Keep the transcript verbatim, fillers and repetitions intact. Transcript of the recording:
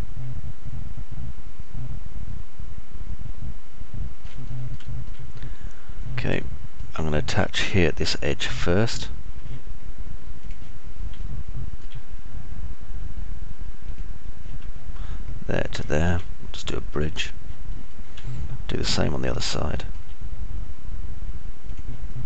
Okay, I'm going to attach here at this edge first. There to there. Just do a bridge. Do the same on the other side.